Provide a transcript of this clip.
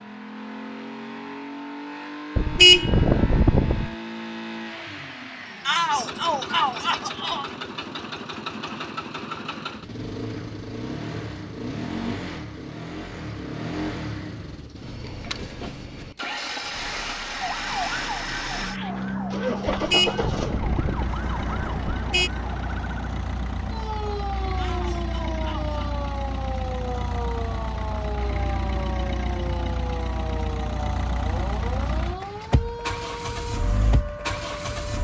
Ow! Ow! Ow! Ow! Ow!